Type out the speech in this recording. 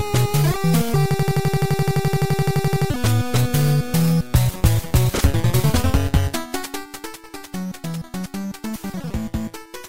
(no speech)